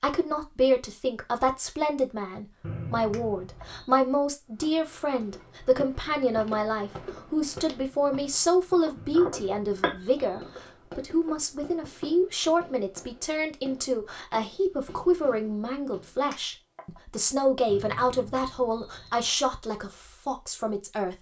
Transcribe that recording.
I could not bear to think of that splendid man, my ward, my most dear friend, the companion of my life, who stood before me so full of beauty and of vigour, but who must within a few short minutes be turned into a heap of quivering mangled flesh. The snow gave, and out of that hole I shot like a fox from its earth.